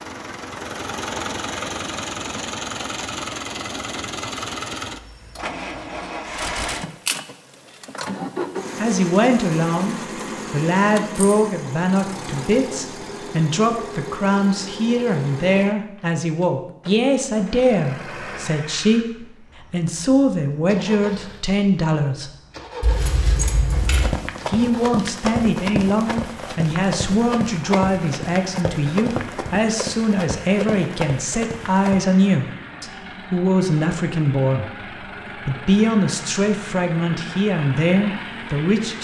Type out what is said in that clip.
As he went along, the lad broke a bannock to bits and dropped the crumbs here and there as he walked. "Yes, I dare," said she, and so they wagered $10. "He won't stand it any longer, and he has sworn to drive his axe into you as soon as ever he can set eyes on you," who was an African boy. But beyond a stray fragment here and there, the rich